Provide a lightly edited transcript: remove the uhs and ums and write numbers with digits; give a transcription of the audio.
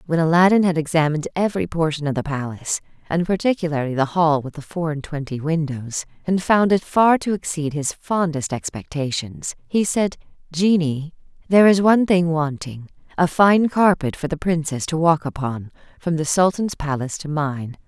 When Aladdin had examined every portion of the palace, and particularly the hall with the 24 windows, and found it far to exceed his fondest expectations, he said, "Genie, there is one thing wanting, a fine carpet for the princess to walk upon, from the Sultan's palace to mine."